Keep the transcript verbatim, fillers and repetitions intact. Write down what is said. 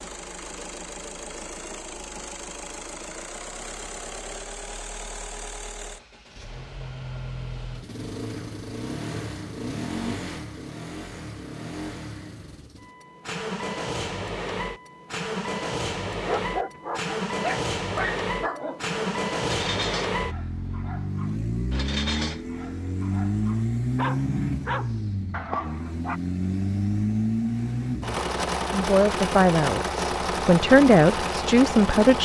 Boil for five hours. When turned out, strew some powdered